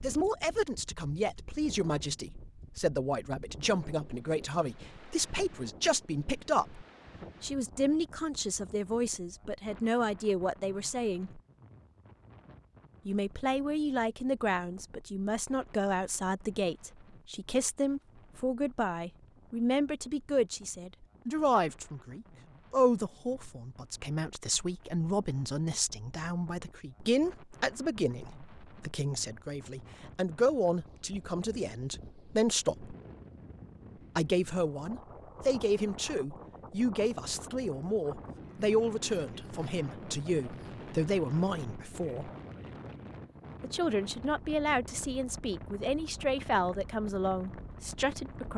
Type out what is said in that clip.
There's more evidence to come yet, please your majesty, said the White Rabbit, jumping up in a great hurry. This paper has just been picked up. She was dimly conscious of their voices, but had no idea what they were saying. You may play where you like in the grounds, but you must not go outside the gate. She kissed them for goodbye. Remember to be good, she said. Derived from Greek. Oh, the hawthorn buds came out this week, and robins are nesting down by the creek. Begin at the beginning, the king said gravely, and go on till you come to the end, then stop. I gave her 1, they gave him 2, you gave us 3 or more. They all returned from him to you, though they were mine before. The children should not be allowed to see and speak with any stray fowl that comes along, strutted across.